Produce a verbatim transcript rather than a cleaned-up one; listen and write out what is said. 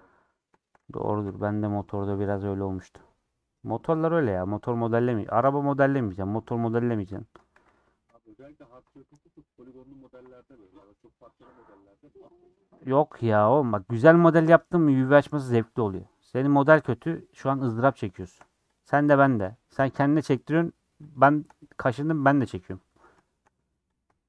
Doğrudur. Ben de motorda biraz öyle olmuştu. Motorlar öyle ya. Motor modellemeyeceğim. Araba modellemeyeceğim. Motor modellemeyeceğim. Özellikle poligonlu modellerde böyle. Yani çok farklı modellerde. Yok ya oğlum bak güzel model yaptın mı U V açması zevkli oluyor. Senin model kötü. Şu an ızdırap çekiyorsun. Sen de ben de. Sen kendine çektiriyorsun. Ben kaşındım ben de çekiyorum.